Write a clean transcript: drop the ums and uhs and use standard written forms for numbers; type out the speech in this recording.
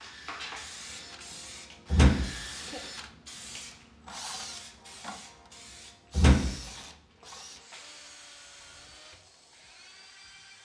(no speech)